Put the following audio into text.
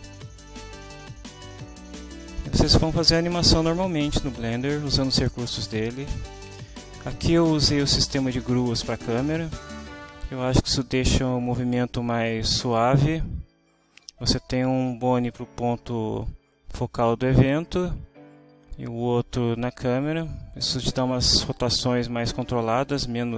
Vocês vão fazer a animação normalmente no Blender, usando os recursos dele. Aqui eu usei o sistema de gruas para a câmera. Eu acho que isso deixa o movimento mais suave. Você tem um bone para o ponto focal do evento e o outro na câmera. Isso te dá umas rotações mais controladas, menos